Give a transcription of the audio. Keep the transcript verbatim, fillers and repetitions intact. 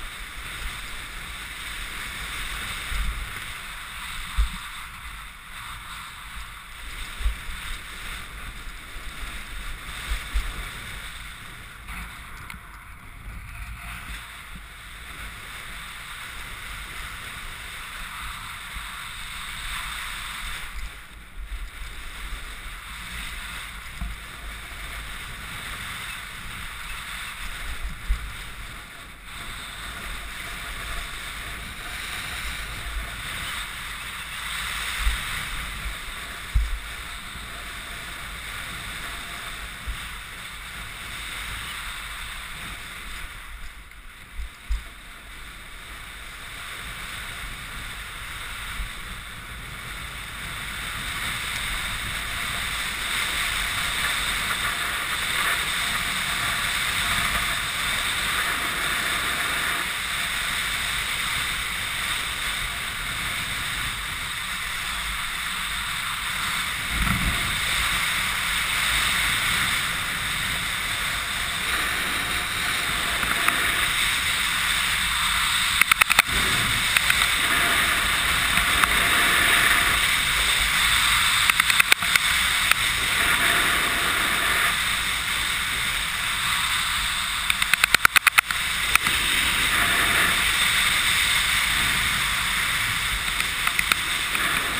(no speech)